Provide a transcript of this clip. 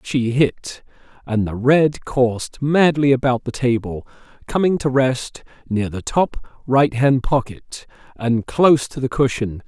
She hit, and the red coursed madly about the table, coming to rest near the top right-hand pocket and close to the cushion